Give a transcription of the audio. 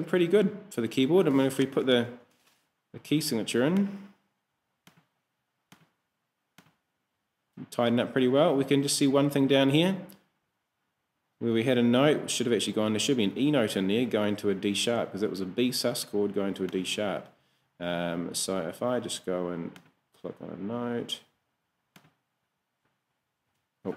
pretty good for the keyboard. I mean, if we put the key signature in, tighten up pretty well, we can just see one thing down here where we had a note. Should have actually gone, there should be an E note in there going to a D sharp, because it was a B sus chord going to a D sharp. So if I just go and click on a note, oh,